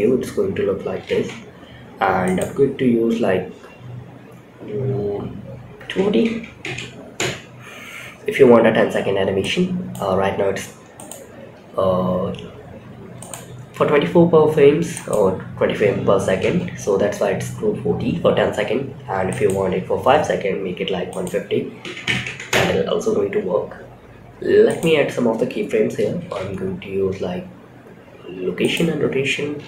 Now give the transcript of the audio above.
it's going to look like this, and I'm going to use like 2D. If you want a 10-second animation, right now it's for 24 per frames or 20 frames per second, so that's why it's 240 for 10 seconds. And if you want it for 5 seconds, make it like 150. That is also going to work. Let me add some of the keyframes here. I'm going to use like location and rotation.